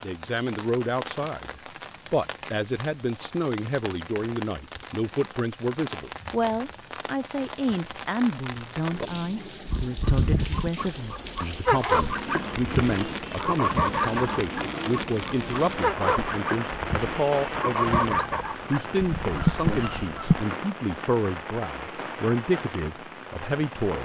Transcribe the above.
They examined the road outside, but as it had been snowing heavily during the night, no footprints were visible. Well, I say ain't and bully, don't I? He retorted aggressively. These accompaniments, we commenced a commonplace conversation, which was interrupted by the entrance of a tall, elderly man, whose thin face, sunken cheeks, and deeply furrowed brow were indicative of heavy toil